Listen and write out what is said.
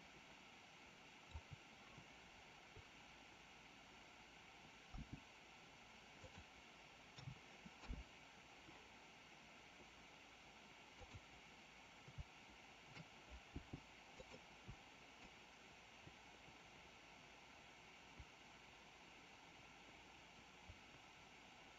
(no speech)